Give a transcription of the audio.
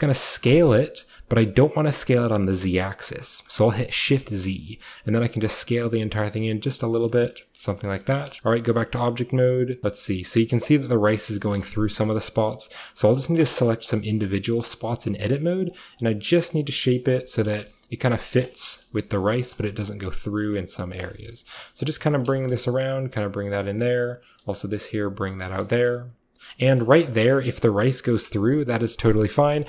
going to scale it, but I don't want to scale it on the Z-axis. So I'll hit Shift-Z, and then I can just scale the entire thing in just a little bit, something like that. All right, go back to object mode. Let's see. So you can see that the rice is going through some of the spots. So I'll just need to select some individual spots in edit mode, and I just need to shape it so that it kind of fits with the rice, but it doesn't go through in some areas. So just kind of bring this around, kind of bring that in there. Also this here, bring that out there. And right there, if the rice goes through, that is totally fine.